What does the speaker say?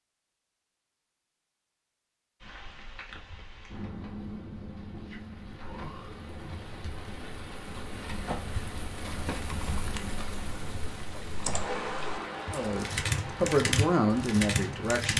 Cover the ground in every direction.